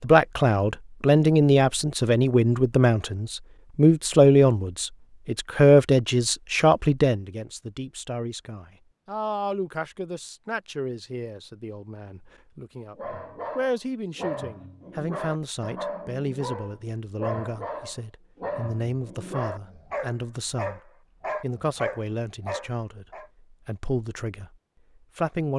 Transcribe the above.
The black cloud, blending in the absence of any wind with the mountains, moved slowly onwards, its curved edges sharply denned against the deep starry sky. "Ah, Lukashka the Snatcher is here," said the old man, looking up. "Where has he been shooting?" Having found the sight, barely visible at the end of the long gun, he said, "In the name of the Father and of the Son," in the Cossack way learnt in his childhood, and pulled the trigger. Flapping one